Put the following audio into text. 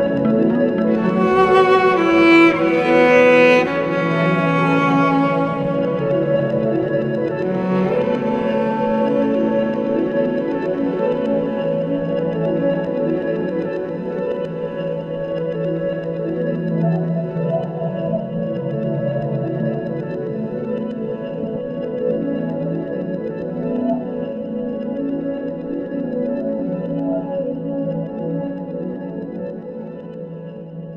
(no speech)